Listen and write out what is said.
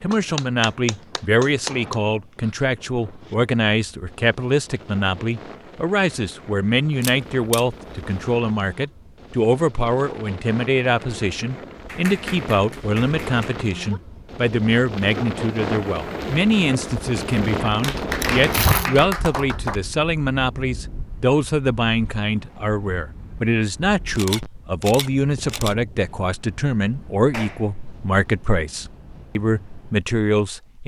Commercial monopoly, variously called contractual, organized, or capitalistic monopoly, arises where men unite their wealth to control a market, to overpower or intimidate opposition, and to keep out or limit competition by the mere magnitude of their wealth. Many instances can be found, yet relatively to the selling monopolies, those of the buying kind are rare. But it is not true of all the units of product that cost determine or equal market price. Labor, materials,